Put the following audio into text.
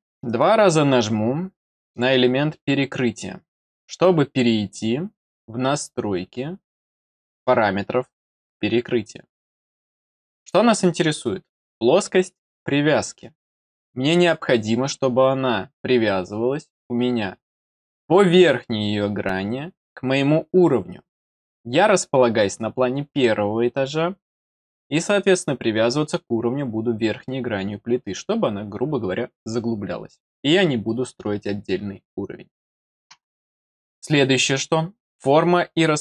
2 раза нажму на элемент перекрытия, чтобы перейти в настройки параметров перекрытия. Что нас интересует? Плоскость привязки. Мне необходимо, чтобы она привязывалась у меня по верхней ее грани к моему уровню. Я располагаюсь на плане 1-го этажа и, соответственно, привязываться к уровню буду верхней гранью плиты, чтобы она, грубо говоря, заглублялась. И я не буду строить отдельный уровень. Следующее что? Форма и расположение.